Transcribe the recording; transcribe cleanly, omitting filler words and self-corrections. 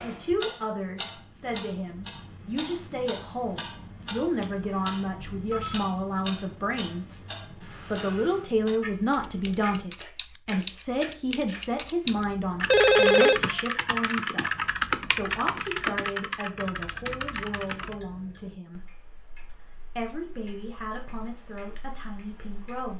The 2 others said to him, "You just stay at home. You'll never get on much with your small allowance of brains." But the little tailor was not to be daunted, and said he had set his mind on it and meant to shift for himself. So off he started as though the whole world belonged to him. Every baby had upon its throat a tiny pink rose.